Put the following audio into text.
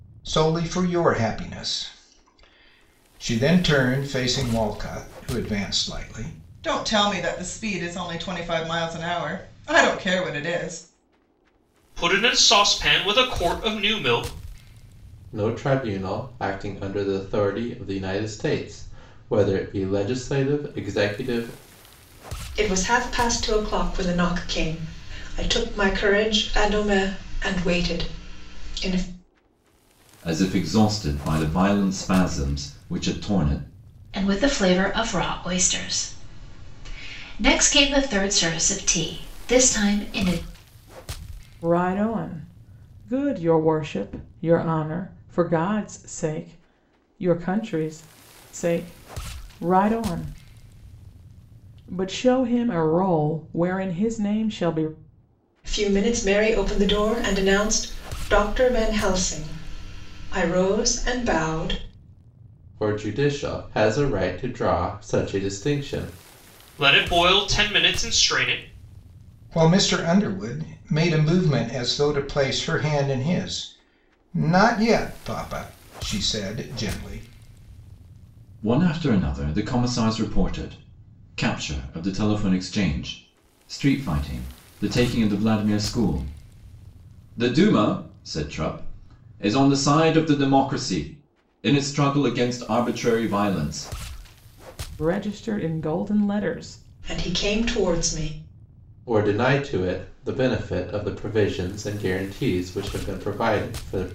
solely for your happiness." She then turned, facing Walcott, who advanced slightly. "Don't tell me that the speed is only 25 miles an hour. I don't care what it is." "Put it in a saucepan with a quart of new milk." "No tribunal acting under the authority of the United States, whether it be legislative, executive..." It was 2:30 when the knock came. I took my courage à deux mains and waited. As if exhausted by the violent spasms which had torn it. And with the flavor of raw oysters. Next came the third service of tea, this time in a... "Ride on. Good, your worship, your honor, for God's sake, your country's sake, ride on. But show him a roll wherein his name shall be..." A few minutes Mary opened the door and announced, "Dr. Van Helsing." I rose and bowed. "Or Judicia has a right to draw such a distinction." "Let it boil 10 minutes and strain it." While Mr. Underwood made a movement as though to place her hand in his. "Not yet, Papa," she said gently. One after another, the commissars reported. Capture of the telephone exchange, street fighting, the taking of the Vladimir school. "The Duma," said Trupp, "is on the side of the democracy in its struggle against arbitrary violence." Registered in golden letters. And he came towards me. "Or denied to it the benefit of the provisions and guarantees which have been provided for the